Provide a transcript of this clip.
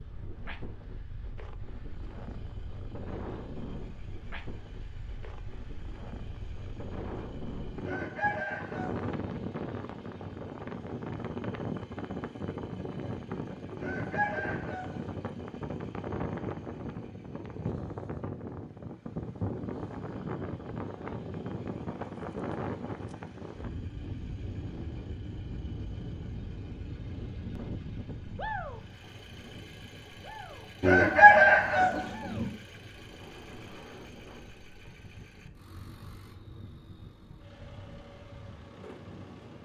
(no speech)